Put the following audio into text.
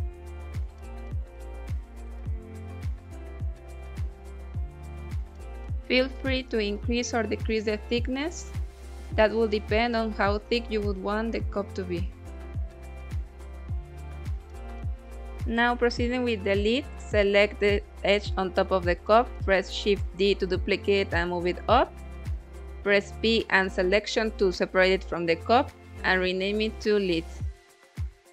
Feel free to increase or decrease the thickness. That will depend on how thick you would want the cup to be. Now proceeding with the lid, select the edge on top of the cup, press Shift D to duplicate and move it up. Press P and Selection to separate it from the cup and rename it to Lid.